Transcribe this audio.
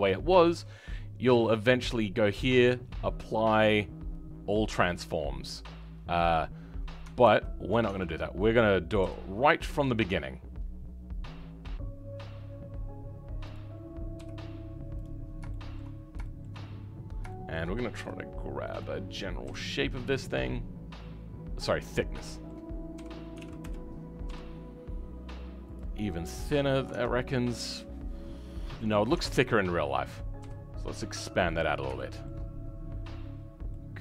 way it was, you'll eventually go here, apply all transforms. But we're not going to do that. We're going to do it right from the beginning. And we're going to try to grab a general shape of this thing. Sorry, thickness. Even thinner, that reckons. No, it looks thicker in real life. So let's expand that out a little bit.